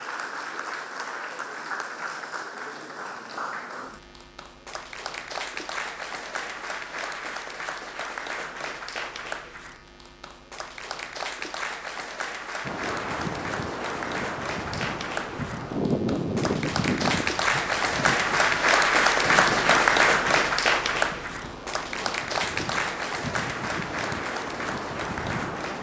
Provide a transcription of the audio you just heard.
(no speech)